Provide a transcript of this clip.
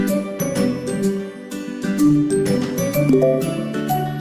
(no speech)